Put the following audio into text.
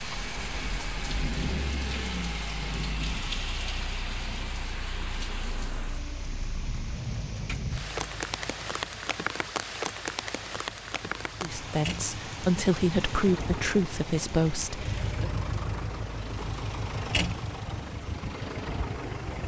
Thence, until he had proved the truth of his boast.